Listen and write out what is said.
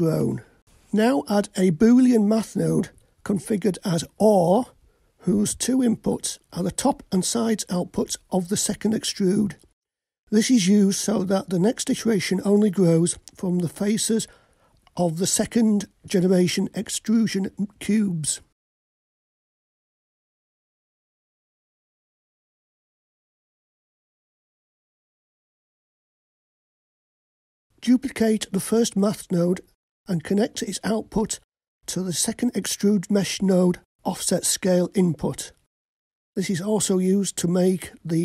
grown. Now add a Boolean math node configured as OR, whose two inputs are the top and sides outputs of the second extrude. This is used so that the next iteration only grows from the faces of the second generation extrusion cubes. Duplicate the first math node and connect its output to the second extrude mesh node offset scale input. This is also used to make the